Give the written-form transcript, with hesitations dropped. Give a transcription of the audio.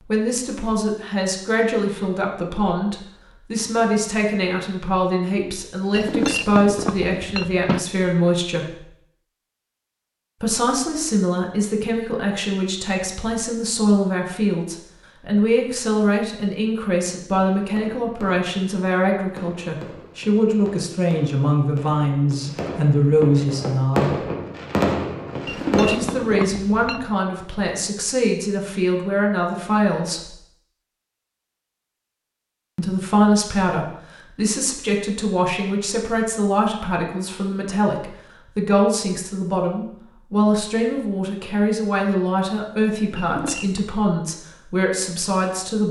When this deposit has gradually filled up the pond, this mud is taken out and piled in heaps and left exposed to the action of the atmosphere and moisture. Precisely similar is the chemical action which takes place in the soil of our fields, and we accelerate and increase it by the mechanical operations of our agriculture. She would look strange among the vines and the roses now. What is the reason one kind of plant succeeds in a field where another fails? To the finest powder. This is subjected to washing, which separates the lighter particles from the metallic. The gold sinks to the bottom, while a stream of water carries away the lighter, earthy parts into ponds, where it subsides to the